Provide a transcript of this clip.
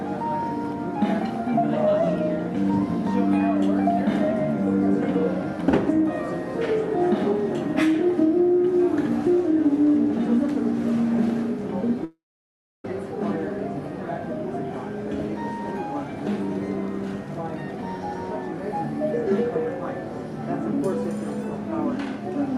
(no speech)